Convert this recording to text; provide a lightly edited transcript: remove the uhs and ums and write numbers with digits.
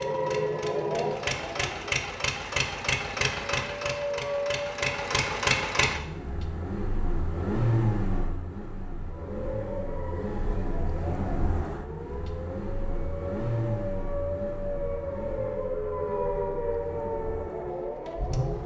(no speech)